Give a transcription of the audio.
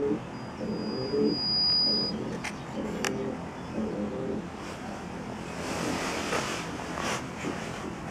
(no speech)